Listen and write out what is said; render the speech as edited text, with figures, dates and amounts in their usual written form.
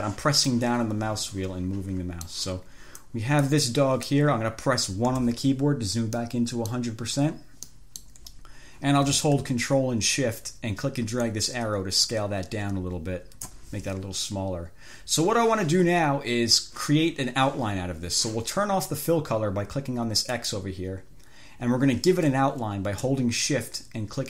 I'm pressing down on the mouse wheel and moving the mouse. So we have this dog here. I'm going to press 1 on the keyboard to zoom back into 100%. And I'll just hold Control and Shift and click and drag this arrow to scale that down a little bit, make that a little smaller. So what I want to do now is create an outline out of this. So we'll turn off the fill color by clicking on this X over here. And we're going to give it an outline by holding Shift and clicking